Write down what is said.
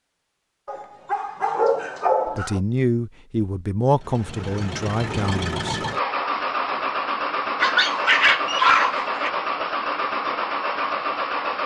But he knew he would be more comfortable and drive downwards.